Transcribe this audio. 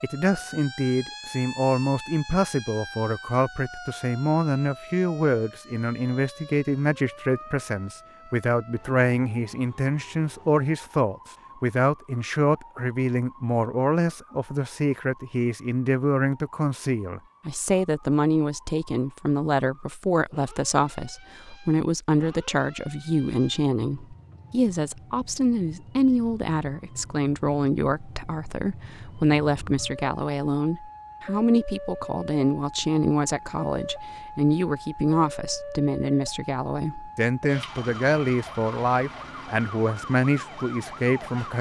It does indeed seem almost impossible for a culprit to say more than a few words in an investigating magistrate presence without betraying his intentions or his thoughts, without, in short, revealing more or less of the secret he is endeavoring to conceal. I say that the money was taken from the letter before it left this office, when it was under the charge of you and Channing. He is as obstinate as any old adder, exclaimed Roland York to Arthur when they left Mr. Galloway alone. How many people called in while Channing was at college, and you were keeping office? Demanded Mr. Galloway. Sentenced to the galleys for life, and who has managed to escape from